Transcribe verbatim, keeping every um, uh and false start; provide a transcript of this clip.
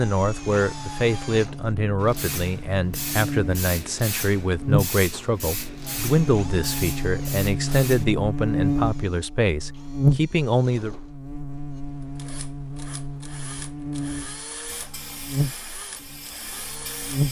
the north, where the faith lived uninterruptedly and, after the ninth century with no great struggle, dwindled this feature and extended the open and popular space, keeping only the